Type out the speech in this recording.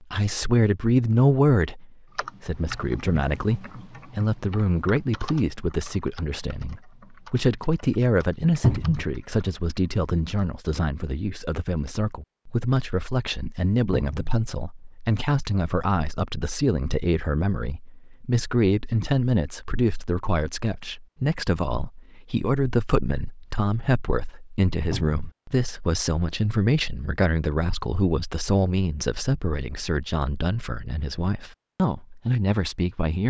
"I swear to breathe no word," said Miss Greeb dramatically, and left the room greatly pleased with this secret understanding, which had quite the air of an innocent intrigue such as was detailed in journals designed for the use of the family circle. With much reflection and nibbling of the pencil, and casting of her eyes up to the ceiling to aid her memory, Miss Greeb in 10 minutes produced the required sketch. Next of all, he ordered the footman, Tom Hepworth, into his room. This was so much information regarding the rascal who was the sole means of separating Sir John Dunfern and his wife. "Oh, and I never speak by hearing,"